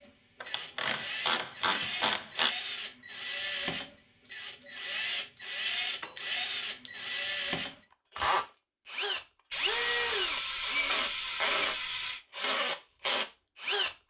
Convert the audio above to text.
(no speech)